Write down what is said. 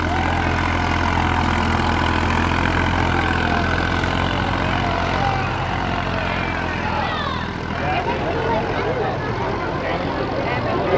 (no speech)